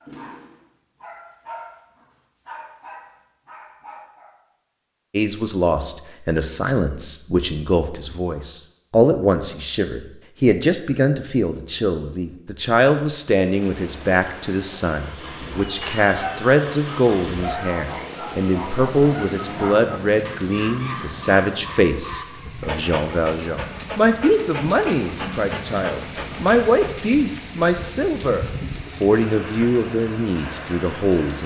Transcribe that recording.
Gaze was lost, and a silence which engulfed his voice. All at once he shivered. He had just begun to feel the chill leave. The child was standing with his back to the sun, which cast threads of gold in his hair, and empurpled with its blood-red gleam the savage face of Jean Valjean. "My piece of money!" cried the child. "My white piece! My silver!" Forty of you of their knees through the holes